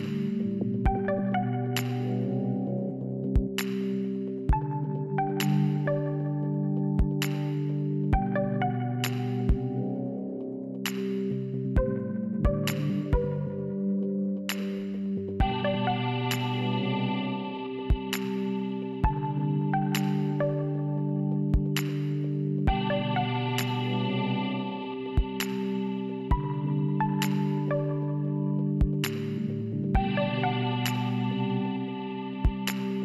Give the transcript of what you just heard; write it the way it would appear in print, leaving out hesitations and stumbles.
(no speech)